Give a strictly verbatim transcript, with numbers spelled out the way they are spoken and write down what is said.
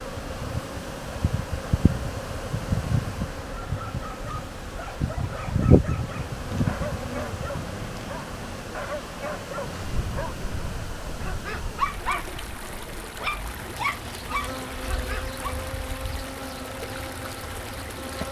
(no speech)